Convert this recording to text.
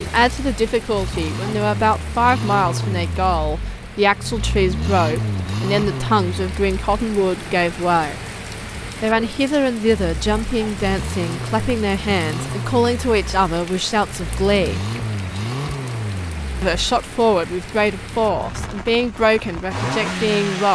Add to the difficulty, when they were about 5 miles from their goal, the axle trees broke, and then the tongues of green cottonwood gave way. They ran hither and thither, jumping, dancing, clapping their hands, and calling to each other with shouts of glee. They shot forward with greater force, and being broken by projecting rocks,